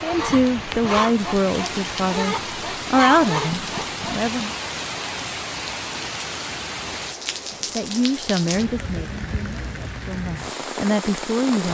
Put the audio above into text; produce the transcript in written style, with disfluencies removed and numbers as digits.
into the wide world, good Father, or out of it, wherever, that you shall marry this maiden to another that shall not, and that before you